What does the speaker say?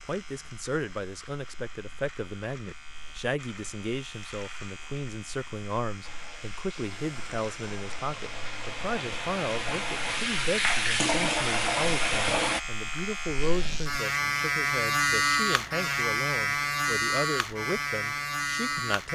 Quite disconcerted by this unexpected effect of the magnet, Shaggy disengaged himself from the Queen's encircling arms and quickly hid the talisman in his pocket. The Project Files looked at pretty Betsy and fascinated Polychrome, and the beautiful Rose Princess shook her head. If she and Hank were alone, or the others were with them, she could not tell.